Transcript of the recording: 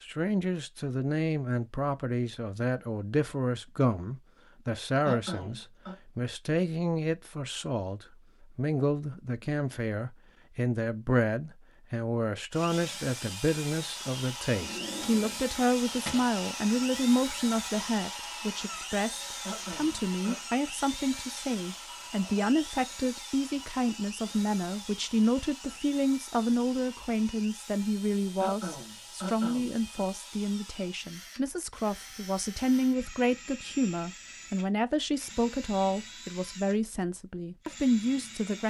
Strangers to the name and properties of that odoriferous gum, the Saracens, mistaking it for salt, mingled the camphor in their bread, and were astonished at the bitterness of the taste. He looked at her with a smile and a little motion of the head, which expressed, "Come to me, I have something to say," and the unaffected, easy kindness of manner which denoted the feelings of an older acquaintance than he really was, strongly enforced the invitation. Mrs. Croft was attending with great good humour, and whenever she spoke at all, it was very sensibly. "I have been used to the